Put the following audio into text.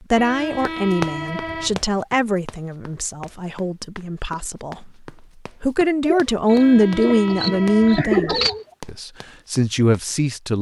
That I or any man should tell everything of himself I hold to be impossible. Who could endure to own the doing of a mean thing? Since you have ceased to